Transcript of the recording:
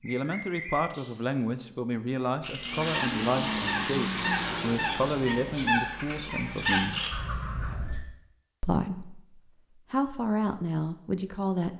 The elementary particles of language will be realized as color and light and shape, with scholarly living in the full sense of them. How far out, now, would you call that